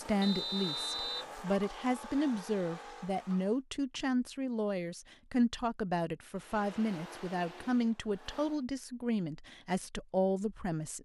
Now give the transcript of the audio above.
stand at least, but it has been observed that no two chancery lawyers can talk about it for 5 minutes without coming to a total disagreement as to all the premises.